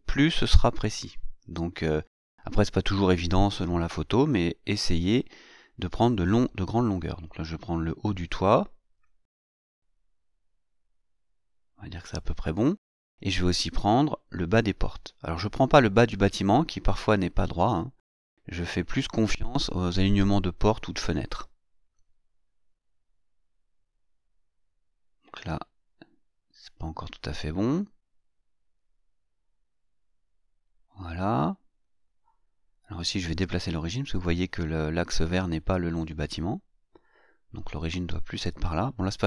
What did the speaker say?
plus ce sera précis. Donc après c'est pas toujours évident selon la photo, mais essayez de prendre de grandes longueurs. Donc là je vais prendre le haut du toit. On va dire que c'est à peu près bon. Et je vais aussi prendre le bas des portes. Alors je ne prends pas le bas du bâtiment qui parfois n'est pas droit, hein. Je fais plus confiance aux alignements de portes ou de fenêtres. Donc là, c'est pas encore tout à fait bon. Voilà. Alors ici je vais déplacer l'origine parce que vous voyez que l'axe vert n'est pas le long du bâtiment. Donc l'origine doit plus être par là. Bon là c'est pas